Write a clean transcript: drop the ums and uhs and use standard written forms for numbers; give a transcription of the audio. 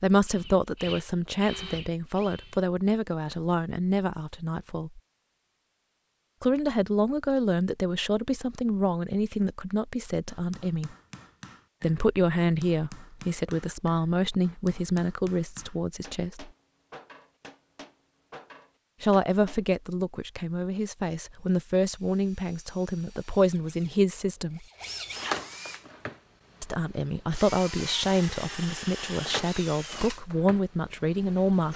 They must have thought that there was some chance of their being followed, for they would never go out alone, and never after nightfall. Clorinda had long ago learned that there was sure to be something wrong in anything that could not be said to Aunt Emmy. "Then put your hand here," he said with a smile, motioning with his manacled wrists towards his chest. Shall I ever forget the look which came over his face when the first warning pangs told him that the poison was in his system? Aunt Emmy, I thought I would be ashamed to offer Miss Mitchell a shabby old book, worn with much reading and all marked